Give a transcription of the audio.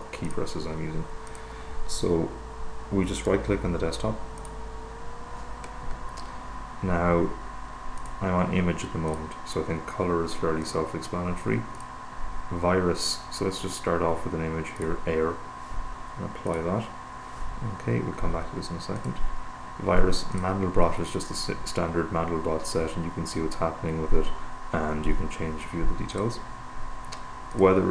key presses I'm using. So we just right click on the desktop. Now I'm on image at the moment, so I think color is fairly self-explanatory. Virus, so let's just start off with an image here, air, and apply that. Okay, we'll come back to this in a second. Virus, Mandelbrot is just the standard Mandelbrot set, and you can see what's happening with it, and you can change a few of the details. Weather